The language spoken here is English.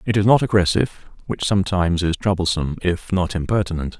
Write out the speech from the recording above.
It is not aggressive, which sometimes is troublesome if not impertinent.